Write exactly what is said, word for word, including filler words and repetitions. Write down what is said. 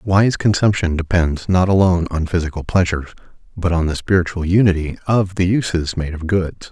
Wise consumption depends not alone on physical pleasures, but on the spiritual unity of the uses made of goods.